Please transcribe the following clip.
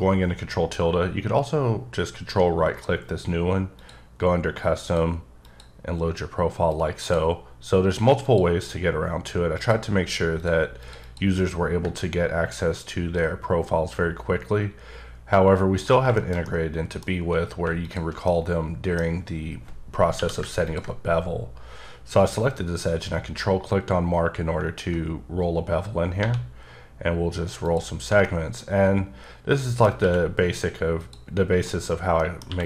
going into Control tilde, you could also just Control right click this new one, go under custom and load your profile like so. So there's multiple ways to get around to it. I tried to make sure that users were able to get access to their profiles very quickly. However, we still have it integrated into BWidth where you can recall them during the process of setting up a bevel. So I selected this edge and I Control clicked on mark in order to roll a bevel in here. And we'll just roll some segments. And this is like the basis of how I make